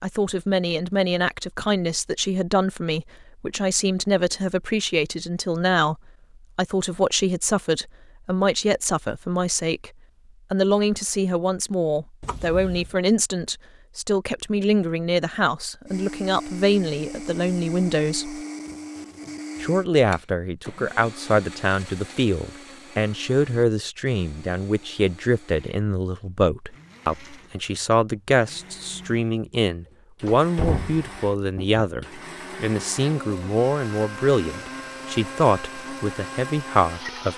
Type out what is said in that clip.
I thought of many and many an act of kindness that she had done for me, which I seemed never to have appreciated until now. I thought of what she had suffered, and might yet suffer for my sake, and the longing to see her once more, though only for an instant, still kept me lingering near the house and looking up vainly at the lonely windows. Shortly after, he took her outside the town to the field, and showed her the stream down which he had drifted in the little boat. And she saw the guests streaming in, one more beautiful than the other, and the scene grew more and more brilliant. She thought, with a heavy heart, of